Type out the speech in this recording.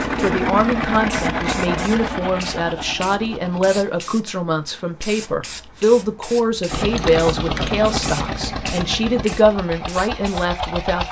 for the army contractors made uniforms out of shoddy and leather accoutrements from paper, filled the cores of hay bales with kale stalks, and cheated the government right and left without